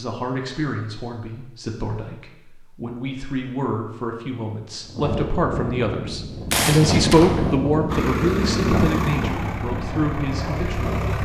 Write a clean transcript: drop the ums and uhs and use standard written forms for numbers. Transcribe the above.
It was a hard experience, Hornby, said Thorndyke, when we three were, for a few moments, left apart from the others. And as he spoke, the warmth of a really sympathetic nature broke through his habitual